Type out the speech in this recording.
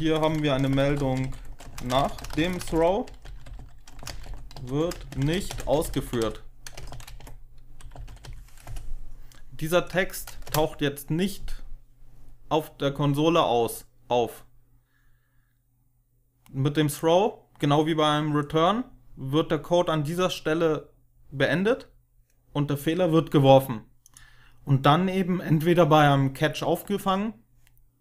Hier haben wir eine Meldung nach dem Throw. Wird nicht ausgeführt. Dieser Text taucht jetzt nicht auf der Konsole auf. Mit dem Throw, genau wie beim Return, wird der Code an dieser Stelle beendet und der Fehler wird geworfen. Und dann eben entweder bei einem Catch aufgefangen